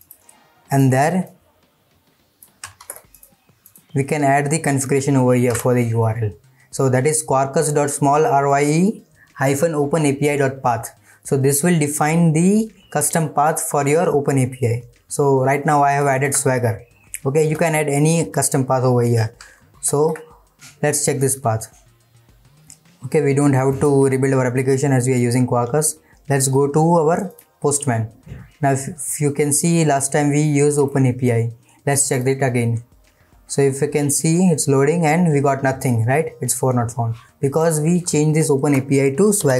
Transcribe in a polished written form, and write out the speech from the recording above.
and there we can add the configuration over here for the URL. So that is quarkus.small-rye-openapi.path. So this will define the custom path for your OpenAPI. So right now I have added Swagger. Okay, you can add any custom path over here. So let's check this path. Okay, we don't have to rebuild our application as we are using Quarkus. Let's go to our Postman. Now if you can see, last time we used OpenAPI. Let's check it again. So if you can see, it's loading and we got nothing, right? It's for not found because we changed this OpenAPI to Swagger.